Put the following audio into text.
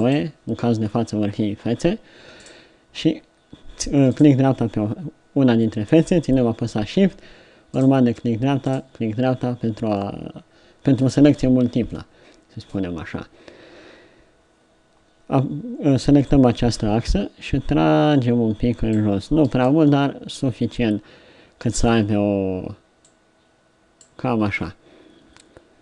În caz de față vor fi fețe. Și click dreapta pe una dintre fețe, ținem apăsat Shift, urmat de click dreapta pentru o selecție multiplă, să spunem așa. Selectăm această axă și tragem un pic în jos. Nu prea mult, dar suficient cât să aibă cam așa.